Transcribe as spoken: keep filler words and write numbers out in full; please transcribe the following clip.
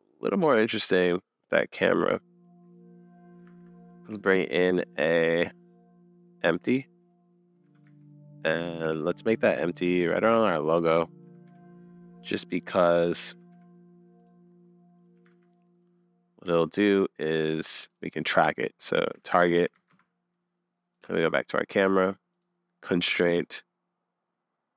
a little more interesting with that camera. Let's bring in a empty. And let's make that empty right around our logo. Just because what it'll do is we can track it. So target. Let me go back to our camera. Constraint.